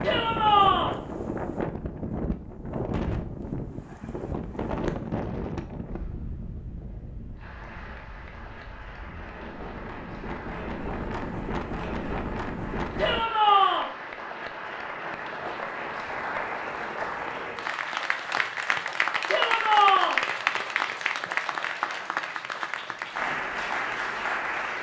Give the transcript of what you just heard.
(no speech)